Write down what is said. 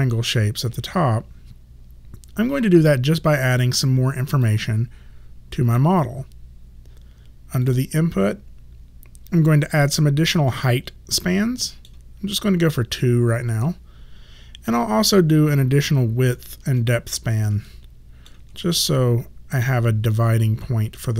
triangle shapes at the top, I'm going to do that just by adding some more information to my model. Under the input, I'm going to add some additional height spans. I'm just going to go for 2 right now. And I'll also do an additional width and depth span, just so I have a dividing point for the